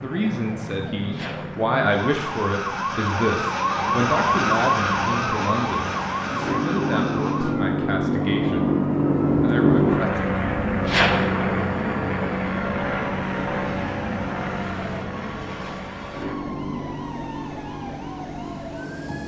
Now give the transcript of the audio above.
The reason, said he, why I wish for it, is this: when Dr. Lavin came to London, he submitted that work to my castigation, and I regretted